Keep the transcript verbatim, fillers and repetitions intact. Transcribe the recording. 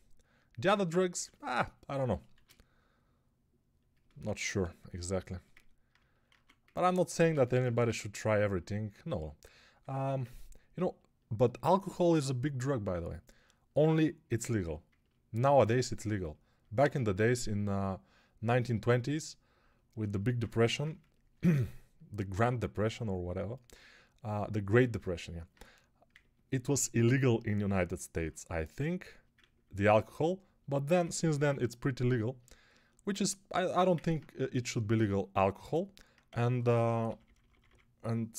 The other drugs, ah, I don't know. Not sure exactly. But I'm not saying that anybody should try everything, no. Um, you know, but alcohol is a big drug, by the way. Only it's legal. Nowadays it's legal. Back in the days, in uh, nineteen twenties, with the big depression, the Grand Depression or whatever, uh, the Great Depression, yeah. It was illegal in United States, I think, the alcohol, but then, since then, it's pretty legal, which is, I, I don't think it should be legal, alcohol, and, uh, and